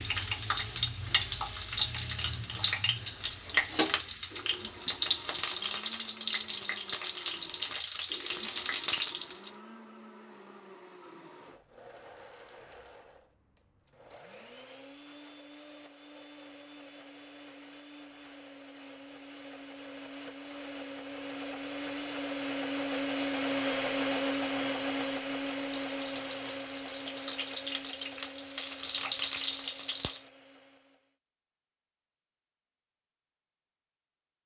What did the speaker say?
(no speech)